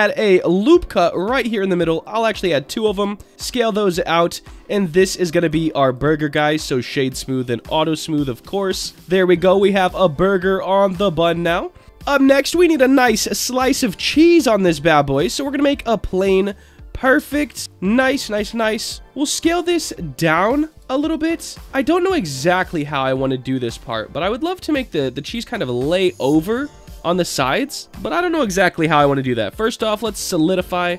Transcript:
add a loop cut right here in the middle. I'll actually add 2 of them, scale those out, and this is going to be our burger, guys. So shade smooth and auto smooth, of course. There we go. We have a burger on the bun now. Up next, we need a nice slice of cheese on this bad boy. So we're going to make a plain, perfect, nice. We'll scale this down a little bit. I don't know exactly how I want to do this part, but I would love to make the cheese kind of lay over on the sides, but I don't know exactly how I want to do that. First off, let's solidify